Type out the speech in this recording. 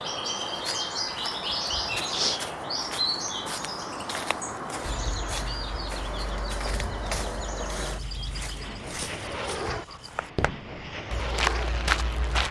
(no speech)